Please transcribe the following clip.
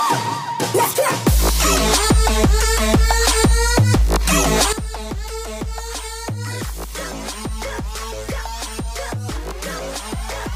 (no speech)